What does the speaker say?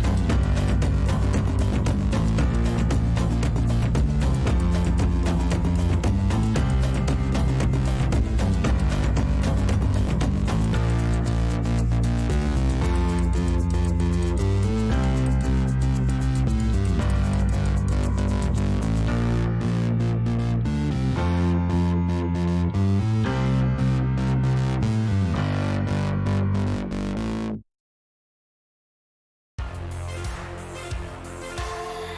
(no speech)